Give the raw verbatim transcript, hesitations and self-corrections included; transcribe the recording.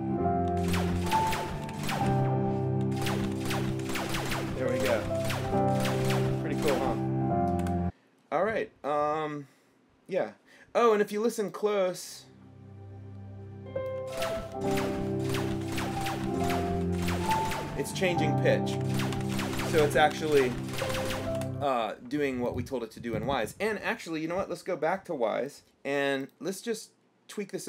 There we go. Pretty cool, huh? All right. Um, yeah. Oh, and if you listen close. It's changing pitch. So it's actually uh, doing what we told it to do in Wwise. And actually, you know what? Let's go back to Wwise and let's just tweak this